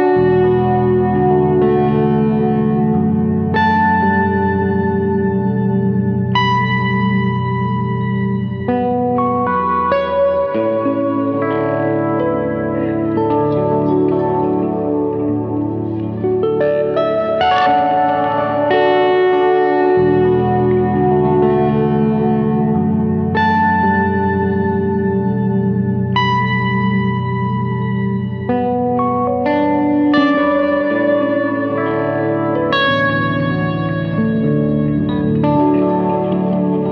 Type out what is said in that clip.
(no speech)